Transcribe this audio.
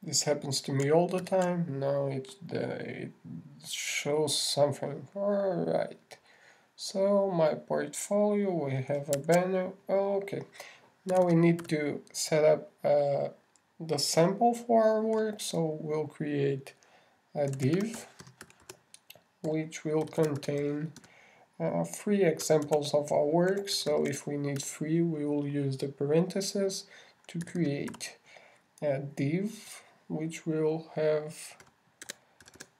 This happens to me all the time. Now it shows something. Alright. So my portfolio, we have a banner. Okay. Now we need to set up the sample for our work. So we'll create a div which will contain 3 examples of our work. So if we need 3, we will use the parentheses to create a div which will have